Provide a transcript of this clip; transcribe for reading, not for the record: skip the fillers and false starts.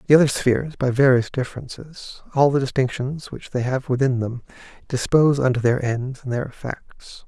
The other spheres, by various differences, all the distinctions which they have within them, dispose unto their ends and their effects.